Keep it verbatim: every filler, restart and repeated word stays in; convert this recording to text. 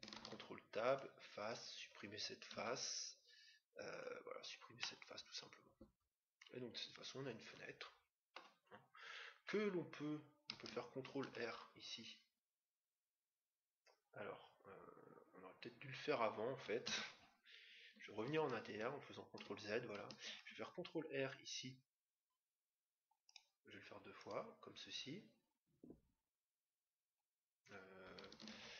contrôle tab, face, supprimer cette face, euh, voilà, supprimer cette face tout simplement. Et donc de cette façon on a une fenêtre hein, que l'on peut, on peut faire contrôle R ici. Alors, euh, on aurait peut-être dû le faire avant en fait. Je vais revenir en A T R en faisant contrôle Z, voilà. Je vais faire contrôle R ici. Je vais le faire deux fois, comme ceci. Euh,